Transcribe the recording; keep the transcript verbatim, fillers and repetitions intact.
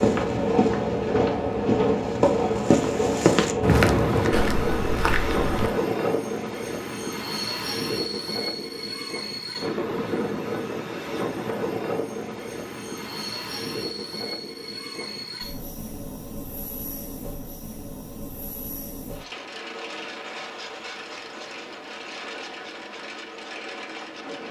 (no speech)